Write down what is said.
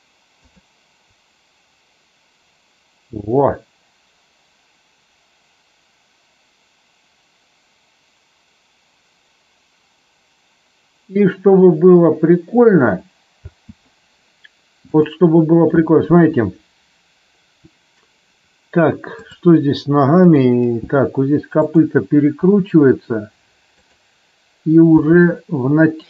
Вот. И чтобы было прикольно, смотрите. Так, что здесь с ногами? Так, вот здесь копыта перекручивается. И уже в натяжке